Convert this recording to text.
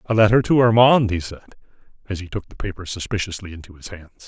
"A letter to Armand," he said, as he took the paper suspiciously into his hands.